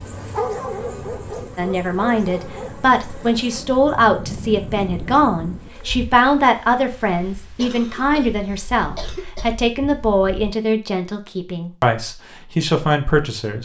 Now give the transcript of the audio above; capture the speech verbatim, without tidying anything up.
never minded, but when she stole out to see if Ben had gone, she found that other friends, even kinder than herself, had taken the boy into their gentle keeping. Price, he shall find purchasers.